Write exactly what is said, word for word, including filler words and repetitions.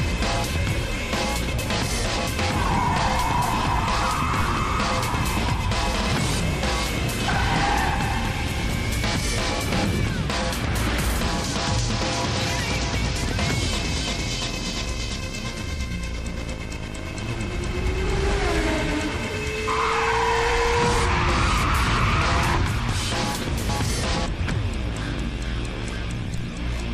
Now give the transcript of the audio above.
(no speech)